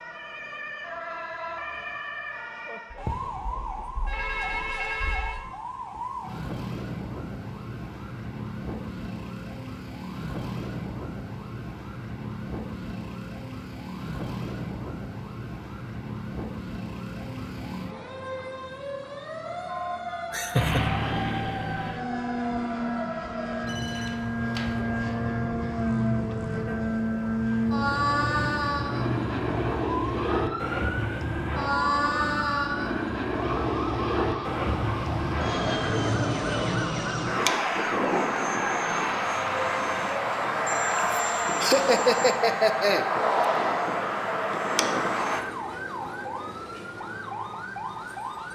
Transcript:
(no speech)